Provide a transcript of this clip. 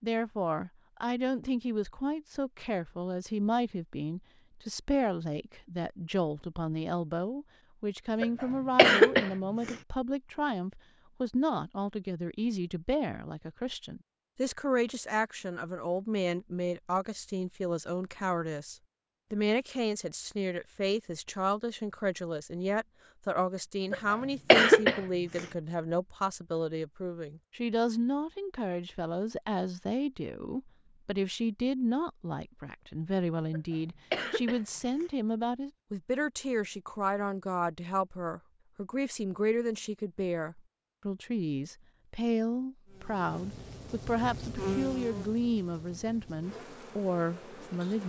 Therefore, I don't think he was quite so careful as he might have been to spare Lake that jolt upon the elbow, which, coming from a rival in a moment of public triumph, was not altogether easy to bear like a Christian. This courageous action of an old man made Augustine feel his own cowardice. The Manicheans had sneered at faith as childish and credulous, and yet, thought Augustine, how many things he believed and could have no possibility of proving. She does not encourage fellows as they do, but if she did not like Bracton very well indeed, she would send him about his... With bitter tears she cried on God to help her. Her grief seemed greater than she could bear. Trees, pale, proud, with perhaps a peculiar gleam of resentment or malignity.